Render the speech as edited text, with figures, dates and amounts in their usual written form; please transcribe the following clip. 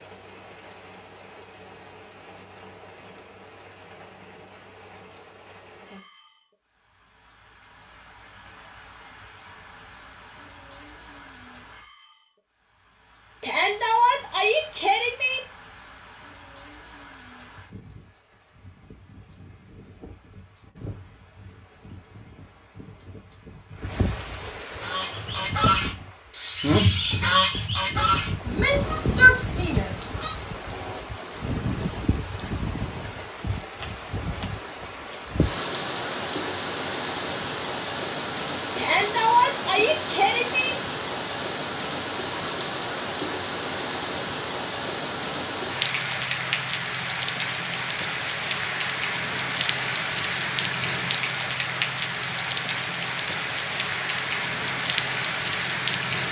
$10? Are you kidding me? Mr. Penis. $10? Are you kidding me?